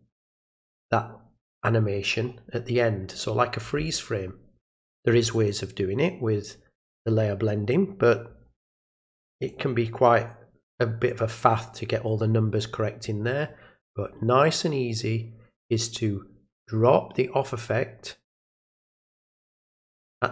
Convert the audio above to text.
that animation at the end. So like a freeze frame. There is ways of doing it with the layer blending, but it can be quite a bit of a faff to get all the numbers correct in there. But nice and easy is to drop the off effect